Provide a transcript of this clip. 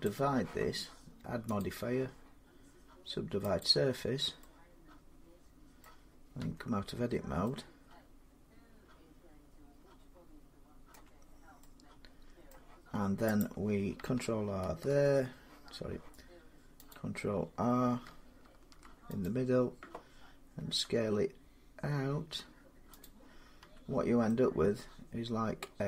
subdivide this, add modifier, subdivide surface, and come out of edit mode. And then we Control R there, Control R in the middle and scale it out. What you end up with is like